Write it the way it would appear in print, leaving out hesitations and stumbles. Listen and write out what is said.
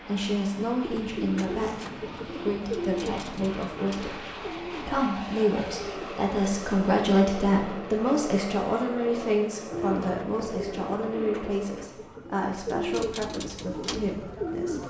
and she has no hinge in the back," squeaked the cat made of wood. "Come, neighbors, let us congratulate them. The most extraordinary things from the most extraordinary places are a special preference with him.